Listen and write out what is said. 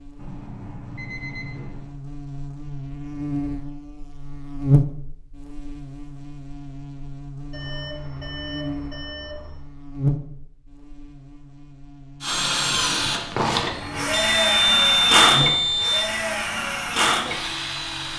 (no speech)